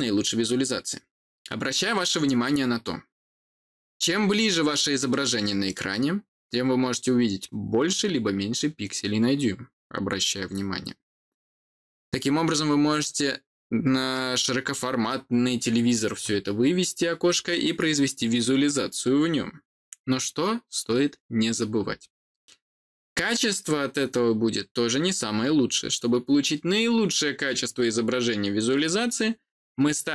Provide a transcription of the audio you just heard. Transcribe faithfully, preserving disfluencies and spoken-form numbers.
наилучшей визуализации. Обращаю ваше внимание на то, чем ближе ваше изображение на экране, тем вы можете увидеть больше либо меньше пикселей на дюйм. Обращаю внимание. Таким образом, вы можете на широкоформатный телевизор все это вывести окошко и произвести визуализацию в нем. Но что стоит не забывать? Качество от этого будет тоже не самое лучшее. Чтобы получить наилучшее качество изображения визуализации, мы ставим